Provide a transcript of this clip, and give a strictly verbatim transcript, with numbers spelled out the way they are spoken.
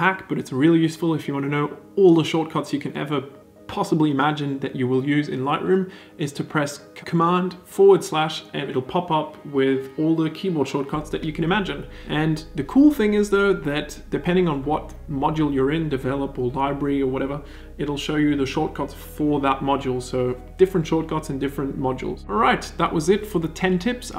hack, but it's really useful if you want to know all the shortcuts you can ever possibly imagine that you will use in Lightroom, is to press command forward slash and it'll pop up with all the keyboard shortcuts that you can imagine. And the cool thing is though that depending on what module you're in, develop or library or whatever, it'll show you the shortcuts for that module. So different shortcuts in different modules. All right, that was it for the ten tips.